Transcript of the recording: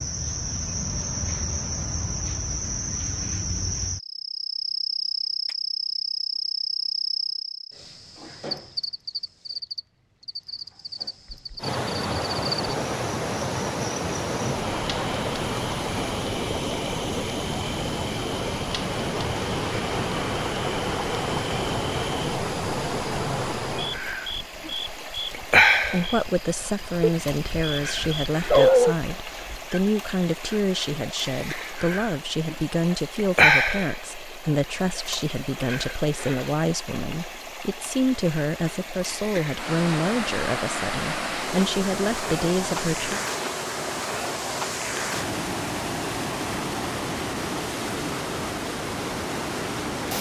And what with the sufferings and terrors she had left outside, the new kind of tears she had shed, the love she had begun to feel for her parents, and the trust she had begun to place in the wise woman, it seemed to her as if her soul had grown larger of a sudden, and she had left the days of her church.